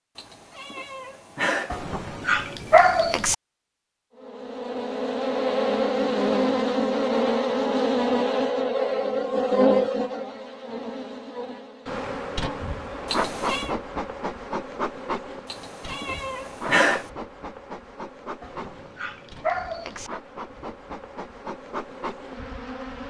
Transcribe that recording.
(no speech)